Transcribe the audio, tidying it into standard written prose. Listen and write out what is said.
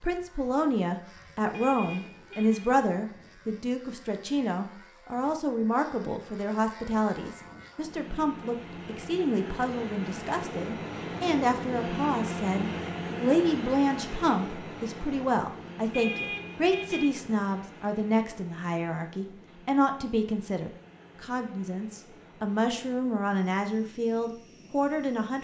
Prince Polonia at Rome and his brother, the Duke of Strachino, are also remarkable for their hospitalities." Mr. Pump looked exceedingly puzzled and disgusted, and after a pause said, "Lady Blanche Pump is pretty well, I thank you. Great City Snobs are the next in the hierarchy, and ought to be considered. Cognizance, a mushroom or on an azure field, quartered in 100